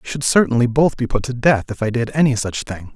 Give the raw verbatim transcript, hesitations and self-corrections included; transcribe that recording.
should certainly both be put to death if I did any such thing.